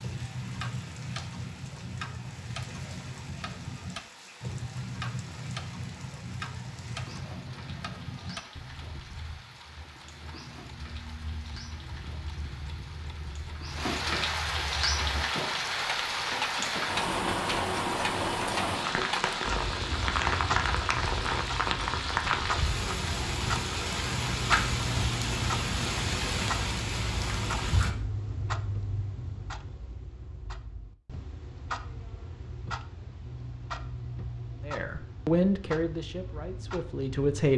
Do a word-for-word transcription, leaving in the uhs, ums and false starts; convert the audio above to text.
Wind carried the ship right swiftly to its haven.